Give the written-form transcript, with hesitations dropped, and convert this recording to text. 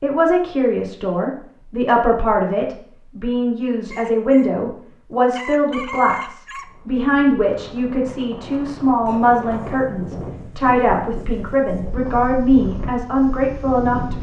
It was a curious door. The upper part of it, being used as a window, was filled with glass, behind which you could see 2 small muslin curtains tied up with pink ribbon. Regard me as ungrateful enough to